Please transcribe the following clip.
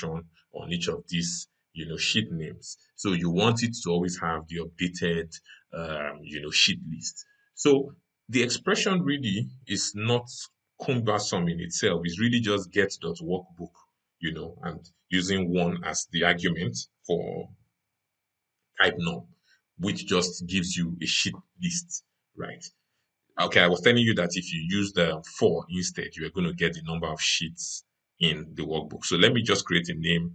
on each of these sheet names. So you want it to always have the updated sheet list. So the expression really is not cumbersome in itself. It's really just get.workbook, and using 1 as the argument for type num, which just gives you a sheet list, right? Okay, I was telling you that if you use the 4 instead, you are going to get the number of sheets in the workbook. So let me just create a name